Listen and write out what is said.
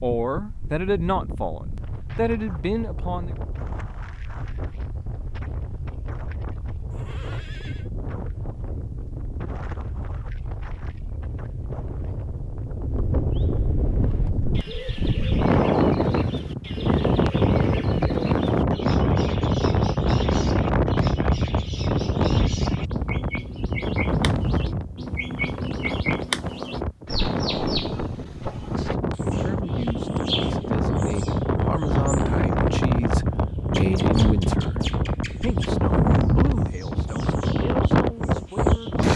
or that it had not fallen, that it had been upon the... Pink snow, blue hailstones, hailstones flavored